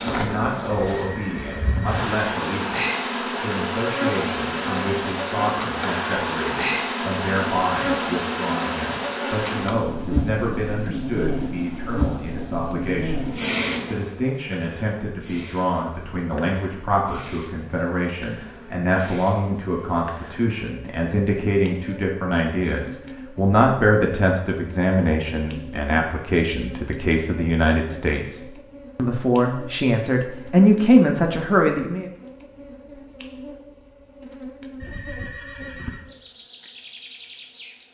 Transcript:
not obedience, not let go either. A negotiation on which his thoughts have been separated, and thereby withdrawn him. But the no has never been understood to be eternal in its obligation. The distinction attempted to be drawn between the language proper to a confederation and that belonging to a constitution, as indicating two different ideas, will not bear the test of examination and application to the case of the United States. Before, she answered, and you came in such a hurry that you may have...